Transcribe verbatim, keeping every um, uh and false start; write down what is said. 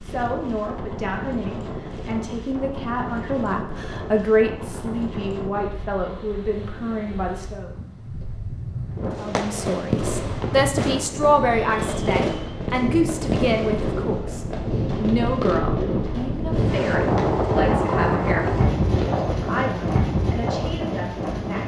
So Nora put down her knitting, and taking the cat on her lap, a great sleepy white fellow who had been purring by the stove, told them stories. There's to be strawberry ice today, and goose to begin with, of course. No girl, even a fairy, likes to have a haircut. I will, and a chain of them.